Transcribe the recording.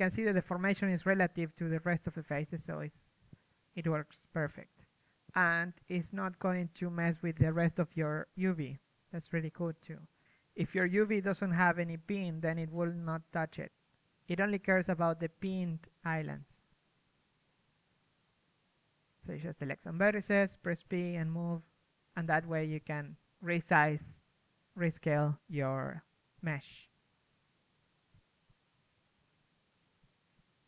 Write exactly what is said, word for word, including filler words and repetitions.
can see that the formation is relative to the rest of the faces, so it's, it works perfect. And it's not going to mess with the rest of your U V. That's really cool too. If your U V doesn't have any pin, then it will not touch it. It only cares about the pinned islands. So you just select some vertices, press P and move, and that way you can resize, rescale your mesh.